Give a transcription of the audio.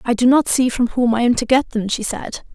"I do not see from whom I am to get them," she said.